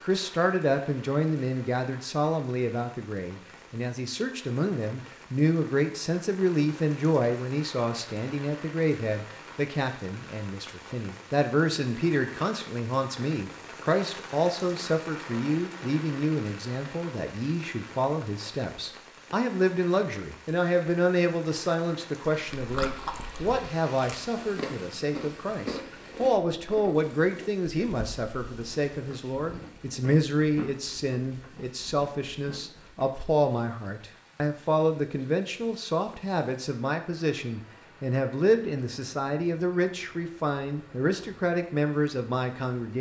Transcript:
Chris started up and joined the men gathered solemnly about the grave, and as he searched among them, knew a great sense of relief and joy when he saw standing at the gravehead the captain and Mr. Finney. That verse in Peter constantly haunts me. Christ also suffered for you, leaving you an example that ye should follow his steps. I have lived in luxury, and I have been unable to silence the question of late, what have I suffered for the sake of Christ? Paul was told what great things he must suffer for the sake of his Lord. Its misery, its sin, its selfishness appall my heart. I have followed the conventional soft habits of my position and have lived in the society of the rich, refined, aristocratic members of my congregation.